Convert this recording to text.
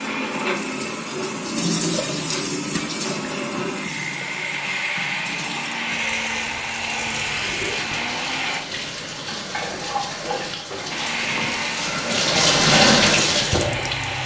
(no speech)